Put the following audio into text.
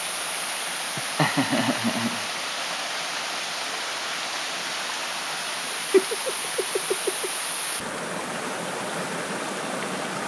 (no speech)